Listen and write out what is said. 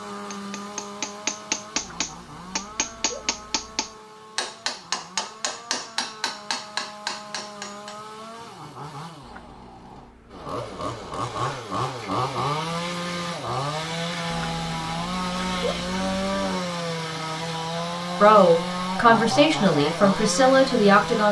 Bro, conversationally, from Priscilla to the Octagon.